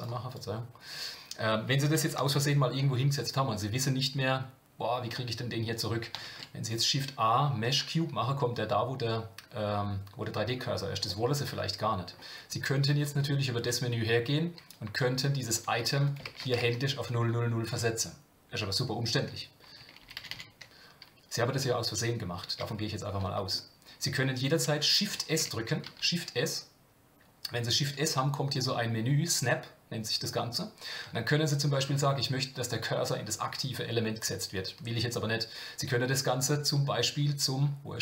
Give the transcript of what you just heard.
machen, Verzeihung. Wenn Sie das jetzt aus Versehen mal irgendwo hingesetzt haben und Sie wissen nicht mehr, boah, wie kriege ich denn den hier zurück? Wenn Sie jetzt Shift A Mesh Cube machen, kommt der da, wo der 3D-Cursor ist. Das wollen Sie vielleicht gar nicht. Sie könnten jetzt natürlich über das Menü hergehen und könnten dieses Item hier händisch auf 000 versetzen. Das ist aber super umständlich. Sie haben das ja aus Versehen gemacht. Davon gehe ich jetzt einfach mal aus. Sie können jederzeit Shift S drücken. Shift S. Wenn Sie Shift S haben, kommt hier so ein Menü, Snap nennt sich das Ganze. Und dann können Sie zum Beispiel sagen, ich möchte, dass der Cursor in das aktive Element gesetzt wird. Will ich jetzt aber nicht. Sie können das Ganze zum Beispiel zum